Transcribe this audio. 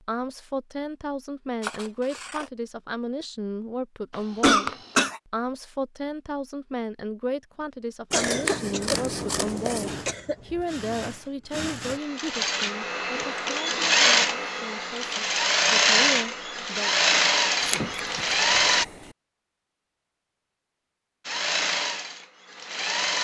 Arms for 10,000 men and great quantities of ammunition were put on board. Arms for 10,000 men and great quantities of ammunition were put on board. Here and there a solitary Berlin detachment like a flight of forces. The career,